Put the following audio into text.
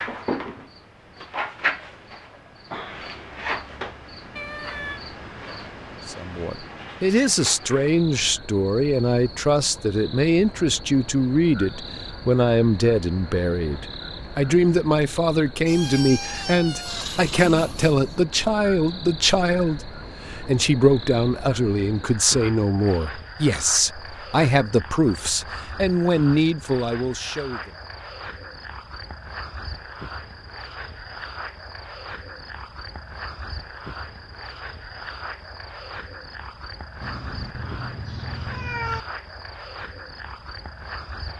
Somewhat. It is a strange story, and I trust that it may interest you to read it when I am dead and buried. I dreamed that my father came to me, and I cannot tell it. The child, the child. And she broke down utterly and could say no more. Yes, I have the proofs, and when needful I will show them.